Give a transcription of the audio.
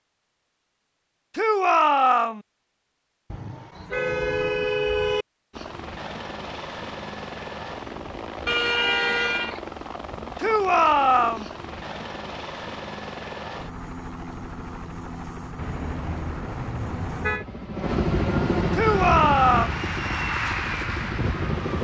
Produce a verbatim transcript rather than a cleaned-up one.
to, um... To, um... To, um...